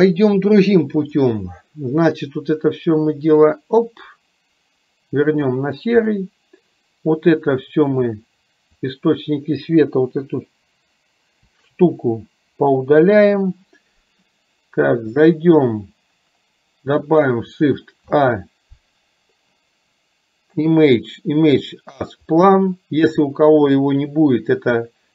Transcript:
Пойдем другим путем. Значит, вот это все мы дело, оп, вернем на серый. Вот это все мы, источники света, вот эту штуку поудаляем. Так, зайдем, добавим Shift-A, Image as Plan. Если у кого его не будет, это